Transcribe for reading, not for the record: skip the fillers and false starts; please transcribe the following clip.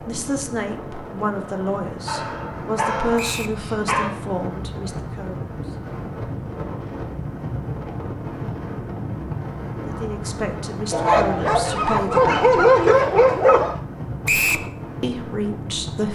Mr. Snape, one of the lawyers, was the person who first informed Mr. Combs. That he expected Mr. Combs to pay the bill. He reached the